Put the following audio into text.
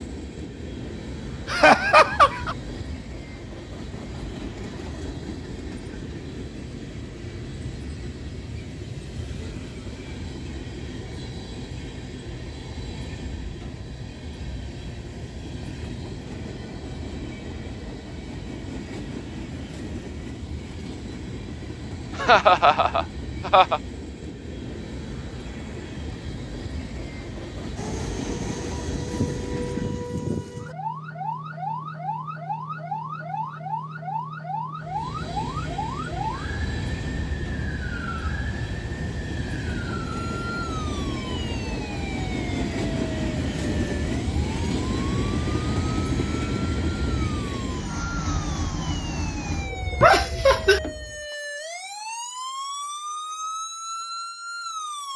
(no speech)